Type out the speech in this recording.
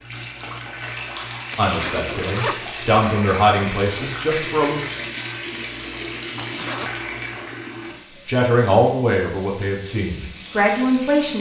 I must speculate. Down from their hiding places just for a look. Chattering all the way over what they had seen. Gradual inflation